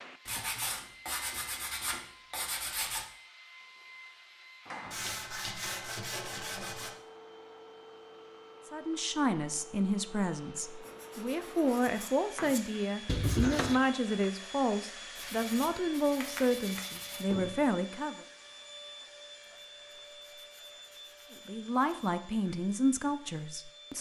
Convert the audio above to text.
Sudden shyness in his presence. Wherefore, a false idea, inasmuch as it is false, does not involve certainty. They were fairly covered. Lifelike paintings and sculptures.